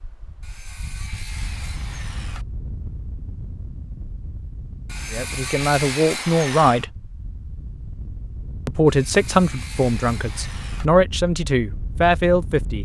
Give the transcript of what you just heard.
Yep, he can neither walk nor ride. Reported 600 reformed drunkards. Norwich 72, Fairfield 50.